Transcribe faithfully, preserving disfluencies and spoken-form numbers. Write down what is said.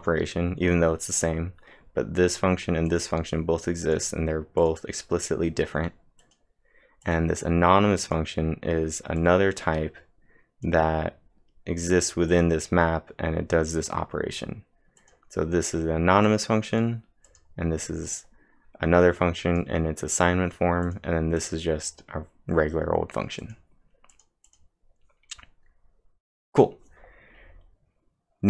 operation, even though it's the same. But this function and this function both exist, and they're both explicitly different. And this anonymous function is another type that exists within this map, and it does this operation. So this is an anonymous function, and this is another function in its assignment form, and then this is just a regular old function. Cool.